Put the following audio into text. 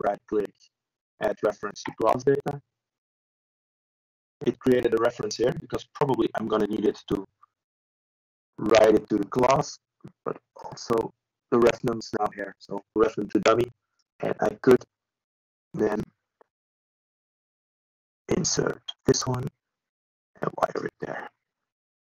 right-click, add reference to class data. It created a reference here because probably I'm going to need it to write it to the class, but also the ref num is now here. So ref num to dummy, and I could then insert this one and wire it there.